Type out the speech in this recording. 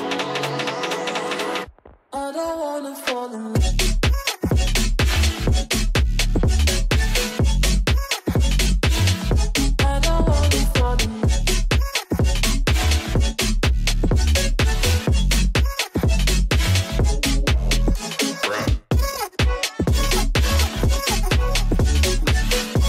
I don't wanna fall in love.